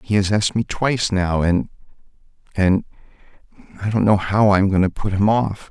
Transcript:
He has asked me twice now, and I don't know how I'm going to put him off.